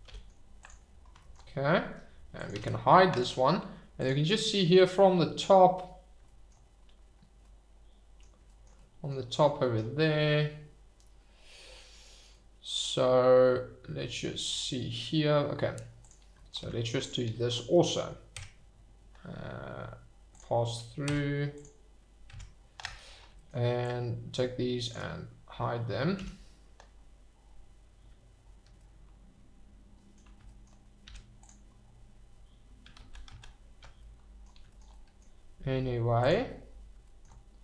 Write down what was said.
Okay, and we can hide this one. And you can just see here from the top, over there. So let's just see here. Okay, so let's just do this also. Pass through and take these and hide them. Anyway,